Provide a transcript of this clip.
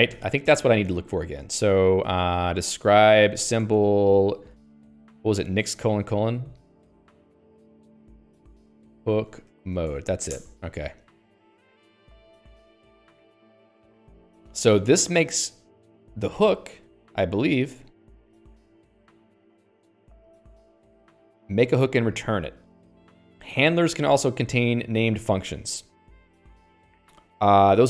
right? I think that's what I need to look for again. So describe symbol, what was it? Nix : hook mode. That's it. Okay. So this makes the hook, I believe, make a hook and return it. Handlers can also contain named functions. Those